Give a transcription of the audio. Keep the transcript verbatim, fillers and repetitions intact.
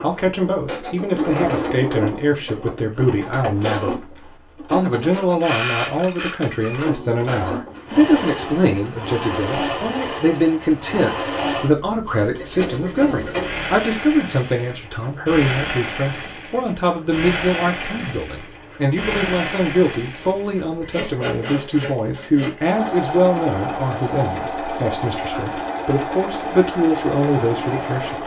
I'll catch them both. Even if they have escaped in an airship with their booty, I'll nab them. I'll have a general alarm out all over the country in less than an hour. That doesn't explain, objected Bill, why they've been content with an autocratic system of government. I've discovered something, answered Tom, hurrying up to his friend. We're on top of the Midville Arcade building. And you believe my son guilty solely on the testimony of these two boys, who, as is well known, are his enemies? Asked Mister Swift. But of course, the tools were only those for the airship.